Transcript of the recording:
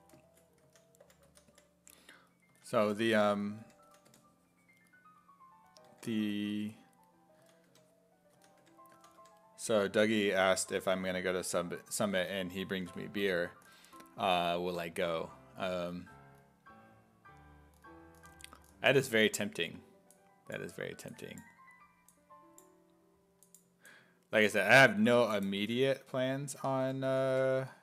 So the so Dougie asked if I'm gonna go to Summit and he brings me beer. Will I go? That is very tempting. That is very tempting. Like I said, I have no immediate plans on